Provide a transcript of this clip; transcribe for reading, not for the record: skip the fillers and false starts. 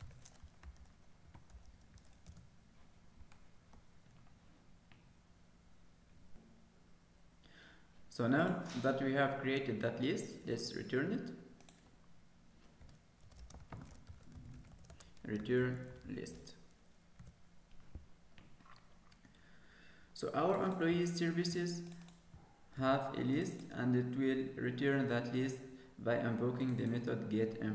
So now that we have created that list, let's return it. Return list. So our employees services have a list, and it will return that list by invoking the method getEmployee.